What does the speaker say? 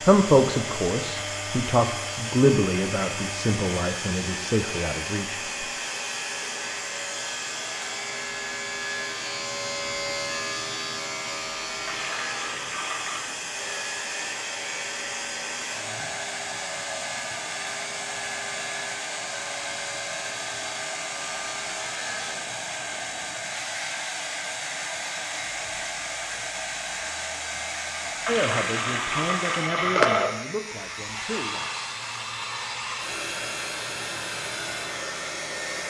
Some folks, of course, who talk glibly about the simple life when it is safely out of reach. Well, Hubbard, your plan doesn't have a rhythm, and you look like one, too.